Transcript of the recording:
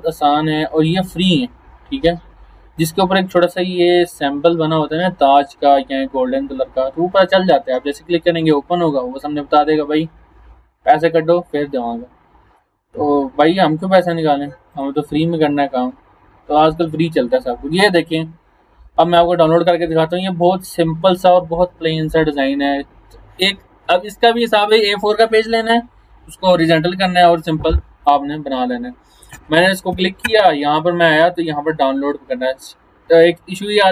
आसान है और ये फ्री है, ठीक है। जिसके ऊपर एक छोटा सा ये सैंपल बना होता है ना ताज का या गोल्डन कलर का, तो ऊपर चल जाता है। आप जैसे क्लिक करेंगे ओपन होगा, वो सामने बता देगा भाई पैसे कटो फिर देवांगा। तो भाई हम क्यों पैसा निकालें, हमें तो फ्री में करना है काम। तो आजकल फ्री चलता है सब कुछ। ये देखें, अब मैं आपको डाउनलोड करके दिखाता हूँ। ये बहुत सिंपल सा और बहुत प्लेन सा डिज़ाइन है। अब इसका भी हिसाब है, A4 का पेज लेना है, उसको हॉरिजॉन्टल करना है और सिंपल आपने बना लेना है। मैंने इसको क्लिक किया, यहाँ पर मैं आया तो यहाँ पर डाउनलोड करना है। तो एक इशू ये